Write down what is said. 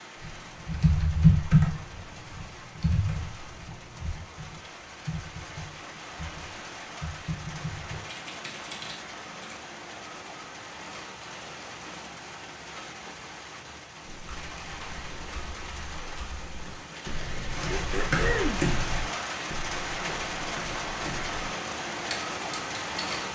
(no speech)